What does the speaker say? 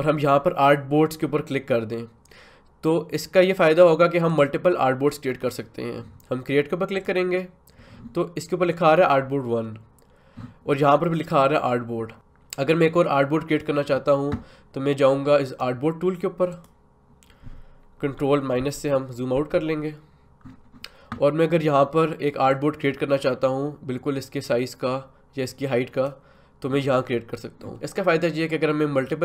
और हम यहाँ पर आर्ट बोर्ड्स के ऊपर क्लिक कर दें तो इसका ये फ़ायदा होगा कि हम मल्टीपल आर्ट बोर्ड्स क्रिएट कर सकते हैं। हम क्रिएट के ऊपर क्लिक करेंगे तो इसके ऊपर लिखा आ रहा है आर्ट बोर्ड 1 और यहाँ पर भी लिखा आ रहा है आर्ट बोर्ड। अगर मैं एक और आर्ट बोर्ड क्रिएट करना चाहता हूँ तो मैं जाऊँगा इस आर्ट बोर्ड टूल के ऊपर, कंट्रोल- से हम जूम आउट कर लेंगे और मैं अगर यहाँ पर एक आर्ट बोर्ड क्रिएट करना चाहता हूँ बिल्कुल इसके साइज़ का या इसकी हाइट का तो मैं यहाँ क्रिएट कर सकता हूँ। इसका फ़ायदा ये है कि अगर हमें मल्टीपल